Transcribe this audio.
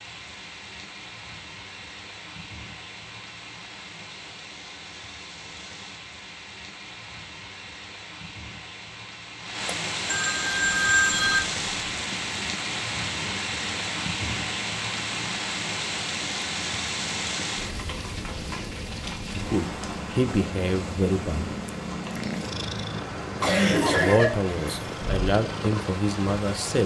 Cool. He behaved very well. Walter was. I loved him for his mother's sake.